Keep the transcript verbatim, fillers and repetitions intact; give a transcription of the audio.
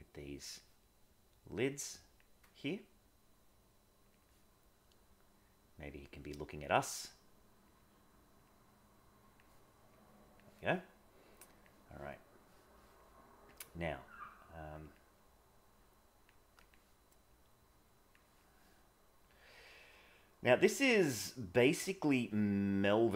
these lids here. Maybe he can be looking at us. There we go. All right. Now, um, now this is basically Melvin.